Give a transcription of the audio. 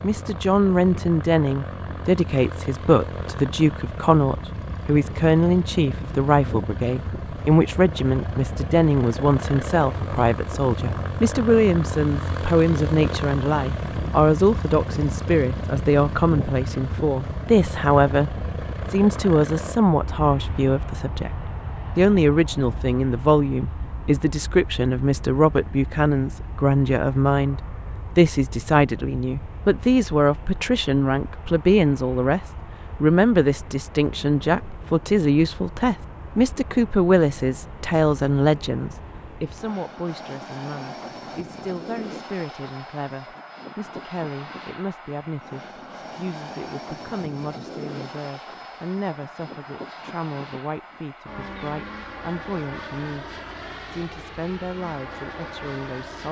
Mr. John Renton Denning dedicates his book to the Duke of Connaught, who is Colonel-in-Chief of the Rifle Brigade, in which regiment Mr. Denning was once himself a private soldier. Mr. Williamson's Poems of Nature and Life are as orthodox in spirit as they are commonplace in form. This, however, seems to us a somewhat harsh view of the subject. The only original thing in the volume is the description of Mr. Robert Buchanan's grandeur of mind. This is decidedly new. But these were of patrician rank, plebeians all the rest. Remember this distinction, Jack, for 'tis a useful test. Mr. Cooper Willis's Tales and Legends, if somewhat boisterous in manner, is still very spirited and clever. Mr. Kelly, it must be admitted, uses it with becoming modesty and reserve, and never suffers it to trammel the white feet of his bright and buoyant muse, seem to spend their lives in uttering those